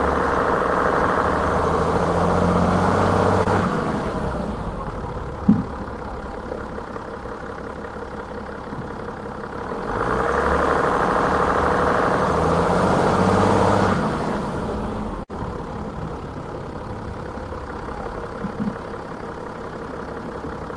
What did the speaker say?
(no speech)